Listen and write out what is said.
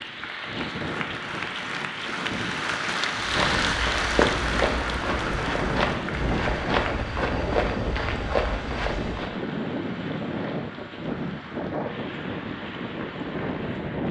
(no speech)